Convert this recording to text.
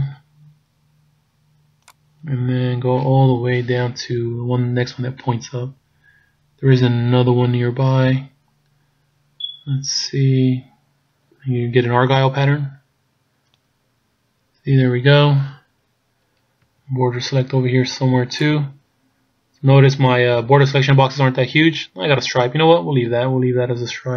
and then go all the way down to the next one that points up. There is another one nearby. Let's see. You get an Argyle pattern. See, there we go. Border select over here somewhere too. Notice my border selection boxes aren't that huge. I got a stripe. You know what? We'll leave that. We'll leave that as a stripe.